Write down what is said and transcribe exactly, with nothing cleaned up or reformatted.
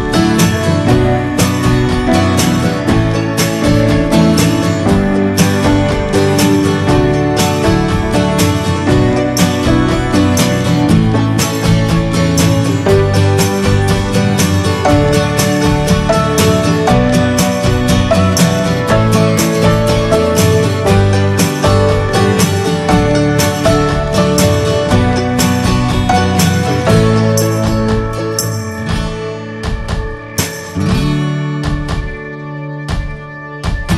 (no speech)